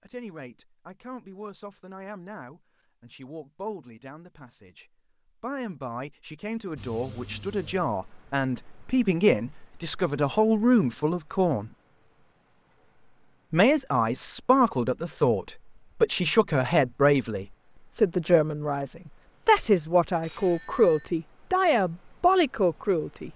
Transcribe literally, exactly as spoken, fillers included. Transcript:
At any rate, I can't be worse off than I am now." And she walked boldly down the passage. By and by she came to a door which stood ajar, and, peeping in, discovered a whole room full of corn. Maya's eyes sparkled at the thought, but she shook her head bravely. Said the German, rising. "That is what I call cruelty, diabolical cruelty.